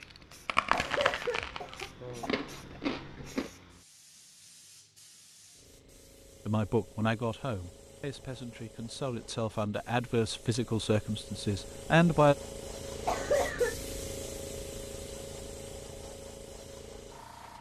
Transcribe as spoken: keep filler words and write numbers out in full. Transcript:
In my book, When I Got Home, this peasantry console itself under adverse physical circumstances and by